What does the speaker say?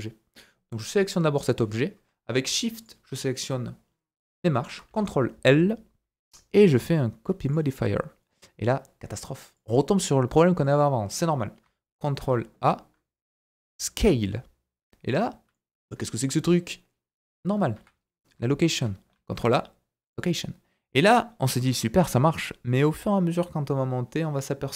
Donc je sélectionne d'abord cet objet. Avec Shift, je sélectionne les marches, CTRL L, et je fais un Copy Modifier. Et là, catastrophe. On retombe sur le problème qu'on avait avant, c'est normal. CTRL A, Scale. Et là, qu'est-ce que c'est que ce truc? Normal. La Location. CTRL A, Location. Et là, on s'est dit, super, ça marche. Mais au fur et à mesure, quand on va monter, on va s'apercevoir